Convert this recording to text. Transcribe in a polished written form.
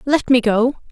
Let me go.